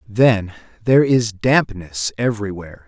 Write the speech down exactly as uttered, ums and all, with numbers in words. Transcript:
Then there is dampness everywhere.